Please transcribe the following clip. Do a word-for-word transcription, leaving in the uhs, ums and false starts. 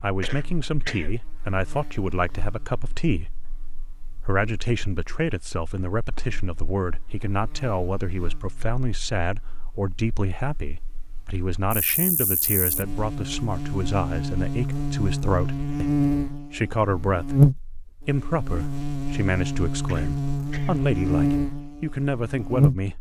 I was making some tea, and I thought you would like to have a cup of tea." Her agitation betrayed itself in the repetition of the word. He could not tell whether he was profoundly sad or deeply happy, but he was not ashamed of the tears that brought the smart to his eyes and the ache to his throat. She caught her breath. "Improper," she managed to exclaim. "Unladylike. You can never think well of me."